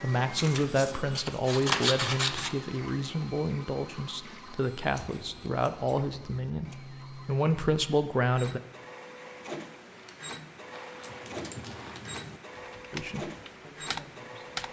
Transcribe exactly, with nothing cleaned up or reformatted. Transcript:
The maxims of that prince had always led him to give a reasonable indulgence to the Catholics throughout all his dominion, and one principal ground of that